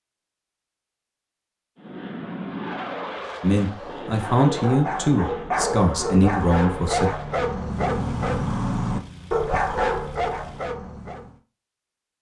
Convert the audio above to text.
Men, I found here, too, skunks and eat wrong for sick.